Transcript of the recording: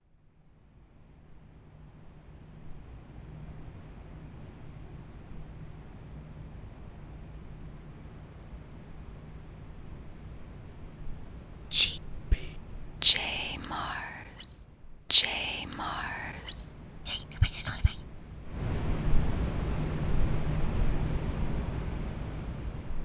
J Mars.